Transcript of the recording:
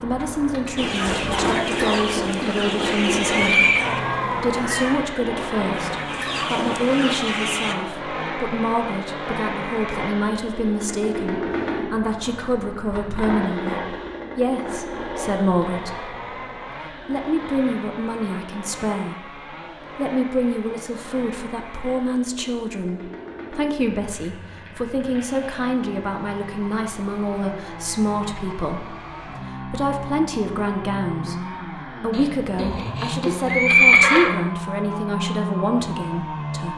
The medicines and treatment which Dr. Doralson put over Prince's head did her so much good at first, that not only she herself, but Margaret began to hope that he might have been mistaken, and that she could recover permanently. "Yes," said Margaret. "Let me bring you what money I can spare. Let me bring you a little food for that poor man's children." "Thank you, Bessie, for thinking so kindly about my looking nice among all the smart people. But I've plenty of grand gowns. A week ago, I should have said they were far too grand for anything I should ever want again."